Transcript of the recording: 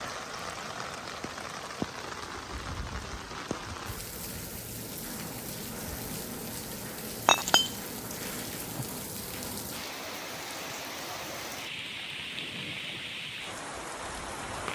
(no speech)